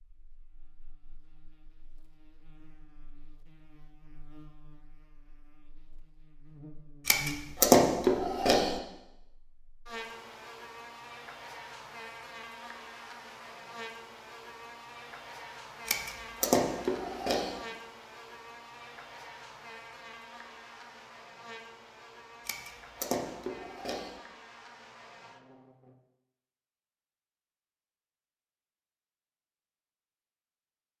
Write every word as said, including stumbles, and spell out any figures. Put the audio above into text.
(no speech)